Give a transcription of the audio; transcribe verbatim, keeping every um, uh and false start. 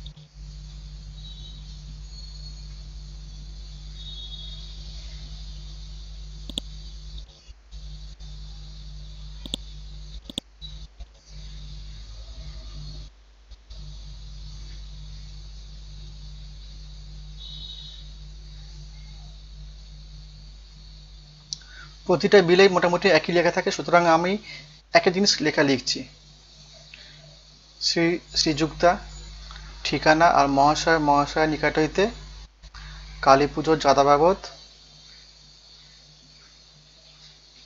প্রতিটা বিলেই মোটামুটি একই লেখা থাকে, সুতরাং আমি একই জিনিস লেখা লিখছি। শ্রী শ্রীযুক্তা ঠিকানা আর মহাশয় মহাশয় নিকট হইতে কালী পুজোর যাদা বাবদ